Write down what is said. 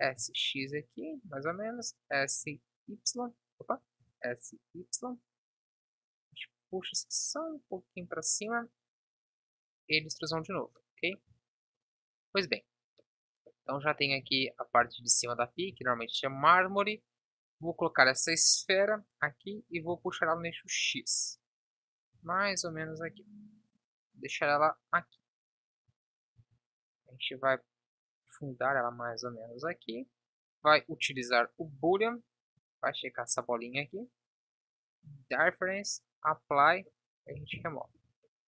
SX aqui, mais ou menos, SY, opa, SY, a gente puxa só um pouquinho para cima, e extrusão de novo, ok? Pois bem, então já tem aqui a parte de cima da pia, que normalmente é mármore. Vou colocar essa esfera aqui e vou puxar ela no eixo X. Mais ou menos aqui. Deixar ela aqui. A gente vai fundar ela mais ou menos aqui. Vai utilizar o Boolean. Vai checar essa bolinha aqui. Difference, Apply. A gente remove.